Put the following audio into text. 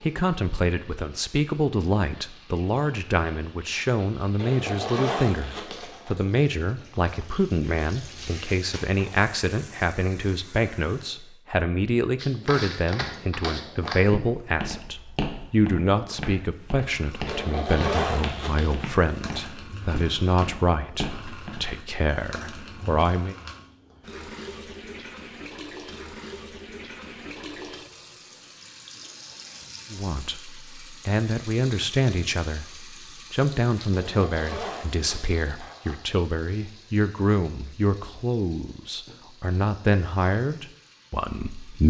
He contemplated with unspeakable delight the large diamond which shone on the Major's little finger. For the Major, like a prudent man, in case of any accident happening to his banknotes, had immediately converted them into an available asset. "You do not speak affectionately to me, Benedetto, my old friend. That is not right. Take care, or I may..." "Want, and that we understand each other. Jump down from the tilbury and disappear." "Your tilbury, your groom, your clothes are not then hired?" 1